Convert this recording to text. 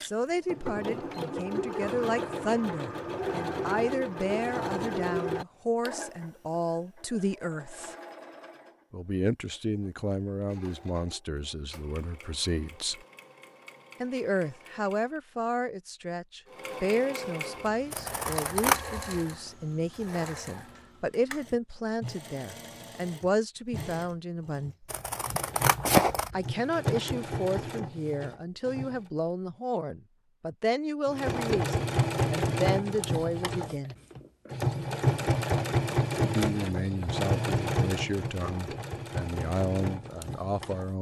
So they departed and came together like thunder, and either bare other down, horse and all, to the earth. It will be interesting to climb around these monsters as the winter proceeds. And the earth, however far it stretch, bears no spice or root of use in making medicine, but it had been planted there, and was to be found in abundance. I cannot issue forth from here until you have blown the horn, but then you will have released it, and then the joy will begin. We remain in south of the glacier tongue and the island and off our own